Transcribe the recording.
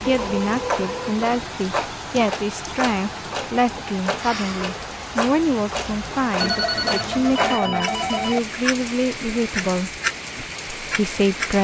He had been active and healthy, yet his strength left him suddenly, and when he was confined to the chimney corner he grew grievously irritable. He said